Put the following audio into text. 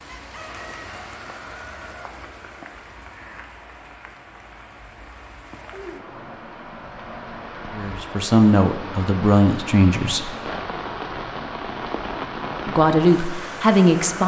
here's for some note of the brilliant strangers. Guadeloupe, having expunged